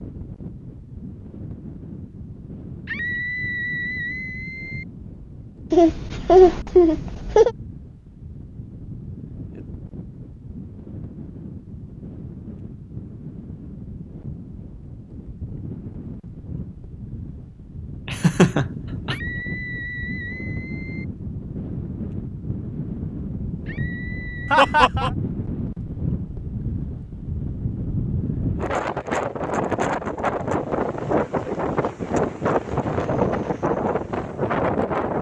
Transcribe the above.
(no speech)